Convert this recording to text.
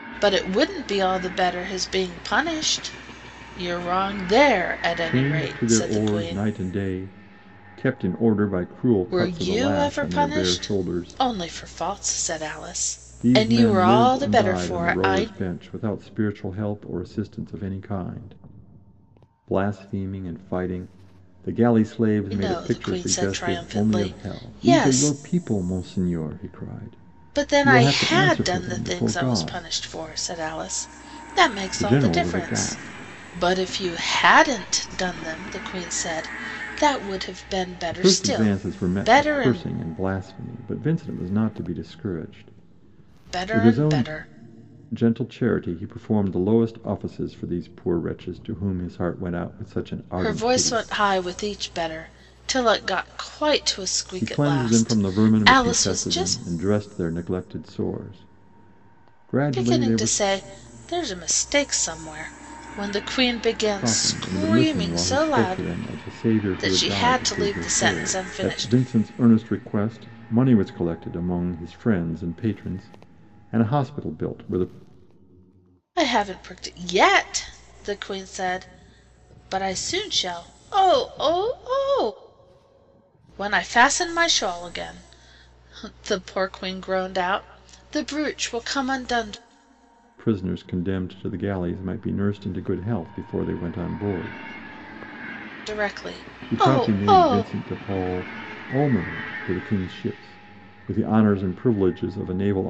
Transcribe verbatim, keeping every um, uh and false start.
But it wouldn't be all the better his being punished. You're wrong there, at any rate, said the Queen. Night and day, kept in order by cruel cuts of the lash on their bare shoulders. Only for faults, said Alice. These and you were all the better for it, I... bench without spiritual help or assistance of any kind. Blaspheming and fighting, the galley slaves made no, a picture suggestive only of hell. Yes. These are your people, Monseigneur, he cried. But then I had done the things I was punished for, said Alice. That makes all the difference. But if you hadn't done them, the Queen said, that would have been better still. First advances were met better with cursing and blasphemy, but Vincent was not to be discouraged. Better and better. With his own gentle charity, he performed the lowest offices for these poor wretches to whom his heart went out with such an ardent Her voice pity. Went high with each better, till it got quite to a squeak he at last. He cleansed them from the vermin which infested them and dressed their neglected sores. Gradually beginning to say, there's a mistake somewhere, when the Queen began screaming so loud that she had to leave the sentence unfinished. At Vincent's earnest request, money was collected among his friends and patrons, and a hospital built where the... I haven't pricked it yet, the Queen said, but I soon shall. Oh, oh, oh! When I fasten my shawl again, the poor Queen groaned out, the brooch will come undone. Prisoners condemned to the galleys might be nursed into good health before they went on board. Directly. He promptly named oh. Vincent de Paul almoner to the King's ships, with the honors and privileges of a naval